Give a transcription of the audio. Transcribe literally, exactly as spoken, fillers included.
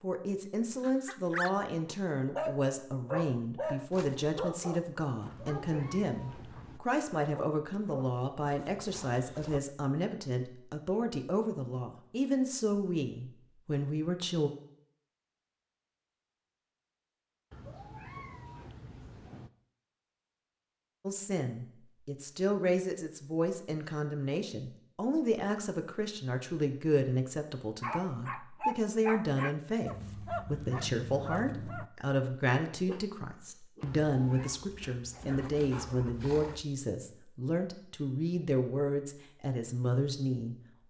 For its insolence, the law in turn was arraigned before the judgment seat of God and condemned. Christ might have overcome the law by an exercise of his omnipotent authority over the law. Even so we, when we were children, sin, it still raises its voice in condemnation. Only the acts of a Christian are truly good and acceptable to God, because they are done in faith, with a cheerful heart, out of gratitude to Christ. Done with the scriptures in the days when the Lord Jesus learnt to read their words at his mother's knee,